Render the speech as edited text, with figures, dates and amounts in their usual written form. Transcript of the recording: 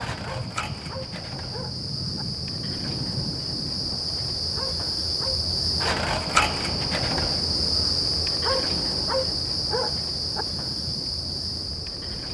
(no speech)